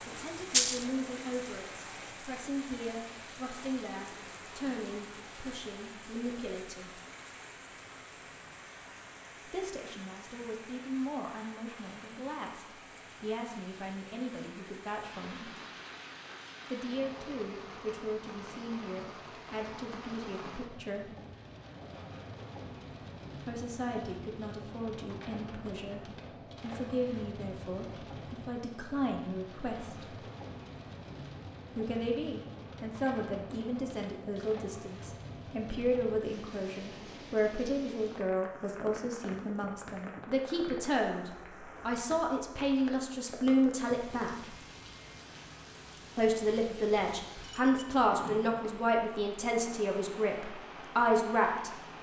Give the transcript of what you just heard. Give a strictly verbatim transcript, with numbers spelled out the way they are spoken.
Tentacles were moving over it, pressing here, thrusting there, turning, pushing, manipulating. This station master was even more unemotional than the last. He asked me if I knew anybody who could vouch for me. The deer, too, which were to be seen here, added to the beauty of the picture. Our society could not afford you any pleasure, and forgive me, therefore, if I decline your request. Who can they be? And some of them even descended a little distance, and peered over the enclosure, where a pretty little girl was also seen amongst them. The keeper turned. I saw its palely lustrous blue metallic back, close to the lip of the ledge, hands clasped and knuckles white with the intensity of his grip, eyes rapt.